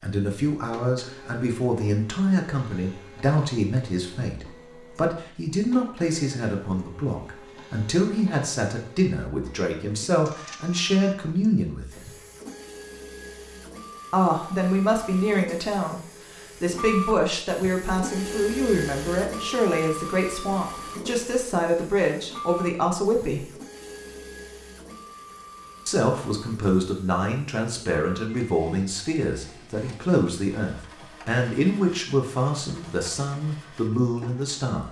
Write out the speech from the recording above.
and in a few hours, and before the entire company, Doughty met his fate. But he did not place his head upon the block until he had sat at dinner with Drake himself and shared communion with him. Ah, then we must be nearing the town. This big bush that we were passing through, you remember it, surely is the Great Swamp, just this side of the bridge, over the Ossawippi. Itself was composed of 9 transparent and revolving spheres that enclosed the earth, and in which were fastened the sun, the moon, and the stars.